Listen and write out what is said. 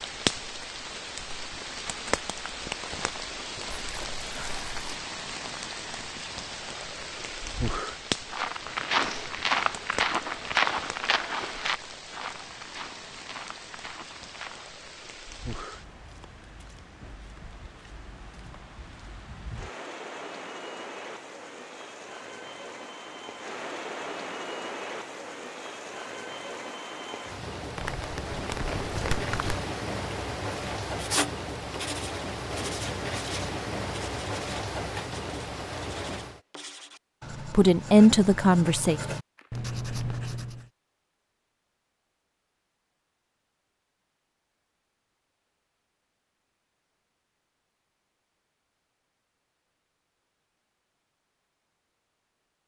Put an end to the conversation.